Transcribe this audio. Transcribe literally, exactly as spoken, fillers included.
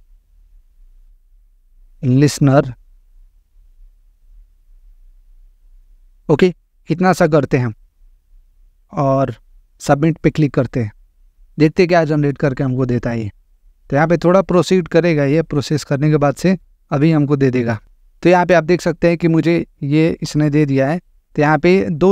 Listener. Okay, इतना सा करते हैं हम और सबमिट पे क्लिक करते हैं। देखते क्या जनरेट करके हमको देता है ये। तो यहाँ पे थोड़ा प्रोसीड करेगा ये, प्रोसेस करने के बाद से अभी हमको दे देगा। तो यहाँ पे आप देख सकते हैं कि मुझे ये इसने दे दिया है। तो यहाँ पे दो